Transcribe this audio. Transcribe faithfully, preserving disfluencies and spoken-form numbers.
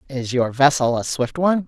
Is your vessel a swift one?